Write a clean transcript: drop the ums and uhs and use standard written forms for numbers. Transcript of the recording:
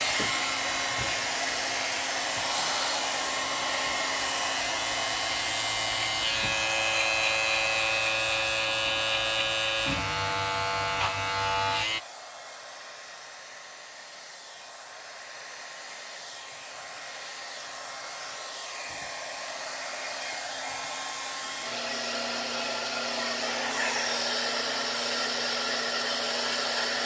(no speech)